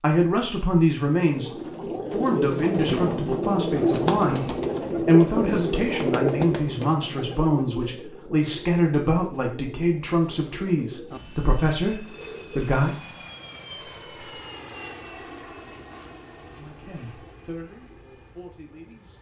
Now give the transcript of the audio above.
I had rushed upon these remains, formed of indestructible phosphates of lime, and without hesitation I named these monstrous bones which lay scattered about like decayed trunks of trees. The professor, the guy, my kin, 30, 40 leagues.